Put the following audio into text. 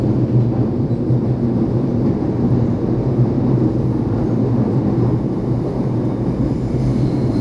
(no speech)